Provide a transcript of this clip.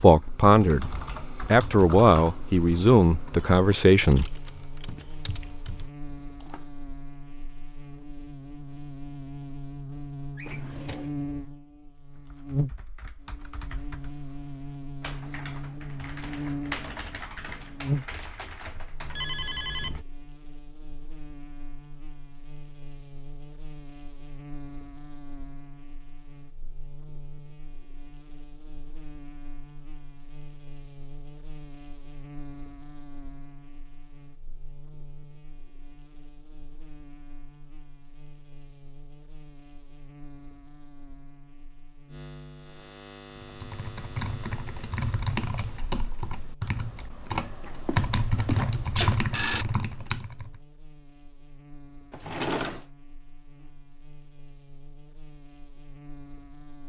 Falk pondered. After a while, he resumed the conversation.